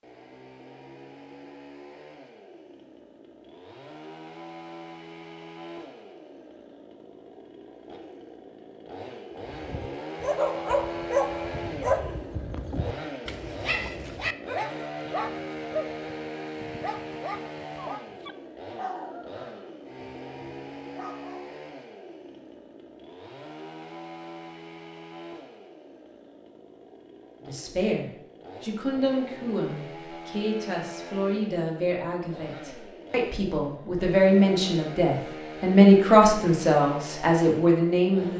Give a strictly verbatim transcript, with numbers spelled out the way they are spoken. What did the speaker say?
Despair. Jucundum quum, quietas Florida ver agavet. White people with the very mention of death, and many crossed themselves, as it were the name of the